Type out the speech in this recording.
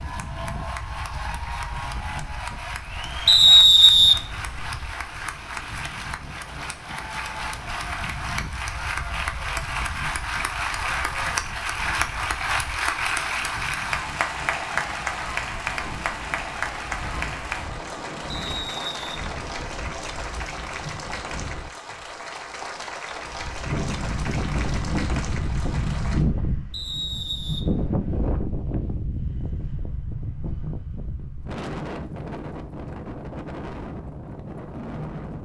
(no speech)